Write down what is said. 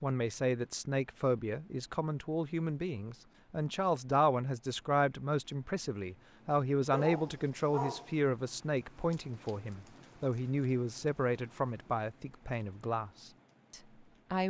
One may say that snake phobia is common to all human beings, and Charles Darwin has described most impressively how he was unable to control his fear of a snake pointing for him, though he knew he was separated from it by a thick pane of glass. I